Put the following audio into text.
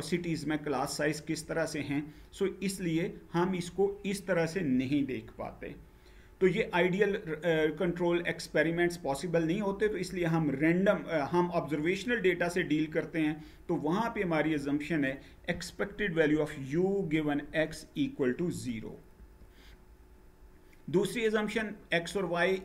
Cities में class size किस तरह से हैं, सो इसलिए हम इसको इस तरह से नहीं देख पाते। तो ये आइडियल कंट्रोल एक्सपेरिमेंट्स पॉसिबल नहीं होते, तो इसलिए हम ऑब्जर्वेशनल डेटा से डील करते हैं। तो वहाँ पे हमारी अजम्पशन है expected value of u given x equal to 0। दूसरी अजम्पशन x और y